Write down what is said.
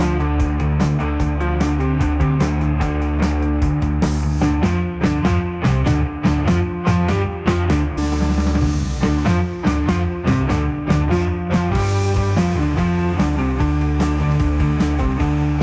(no speech)